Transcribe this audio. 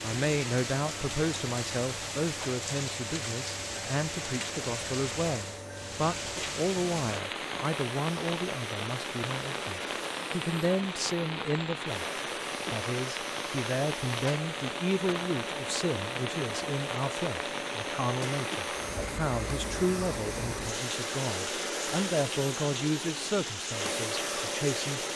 I may, no doubt, propose to myself both to attend to business and to preach the gospel as well. But, all the while, either one or the other must be my object. He condemned sin in the flesh, that is, he there condemned the evil root of sin which is in our flesh, our carnal nature, that found his true level in the presence of God, and therefore God uses circumstances to chasten